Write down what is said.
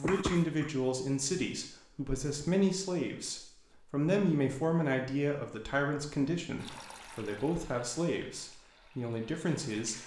rich individuals in cities who possess many slaves. From them you may form an idea of the tyrant's condition, for they both have slaves. The only difference is